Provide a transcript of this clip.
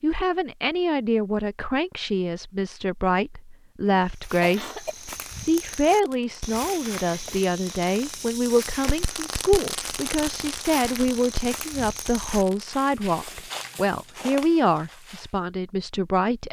You haven't any idea what a crank she is, Mr. Bright," laughed Grace. "She fairly snarled at us the other day when we were coming from school because she said we were taking up the whole sidewalk." "Well, here we are," responded Mr. Bright